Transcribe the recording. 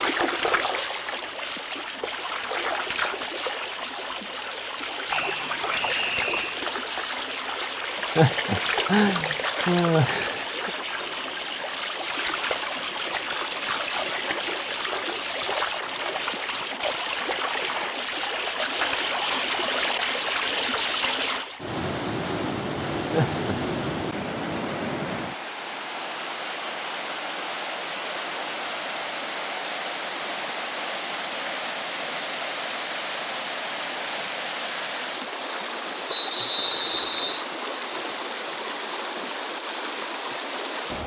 (no speech)